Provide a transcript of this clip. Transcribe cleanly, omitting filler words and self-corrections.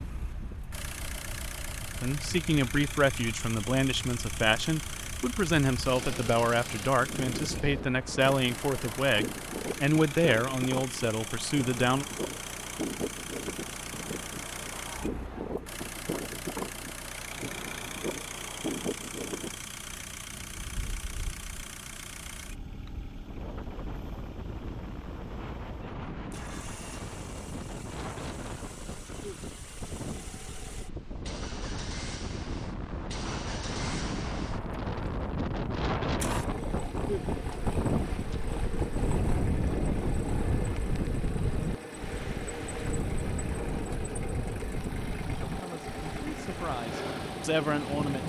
Seeking a brief refuge from the blandishments of fashion, would present himself at the Bower after dark to anticipate the next sallying forth of Weg, and would there, on the old settle, pursue the down... ever an ornament